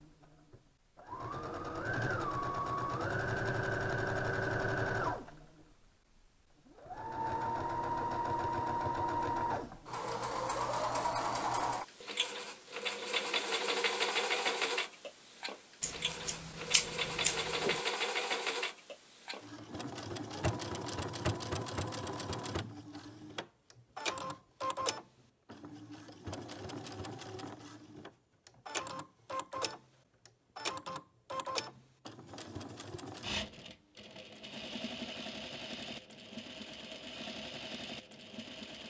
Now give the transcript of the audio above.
(no speech)